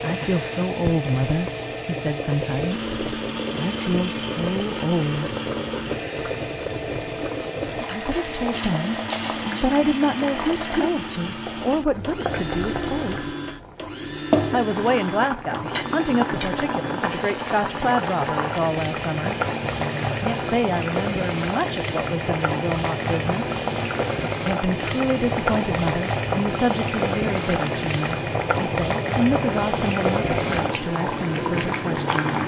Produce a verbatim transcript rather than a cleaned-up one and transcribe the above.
I feel so old, Mother, he said sometimes. I feel so old. I would have told them, but I did not know who to tell it to, or what good it could do if told. I was away in Glasgow, hunting up the particulars of the great Scotch plaid robberies all last summer. I can't say I remember much of what was done in the Wilmot business. I have been truly disappointed, Mother, and the subject is very bitter to me, he said, and Missus Austen had not the courage to ask any further questions.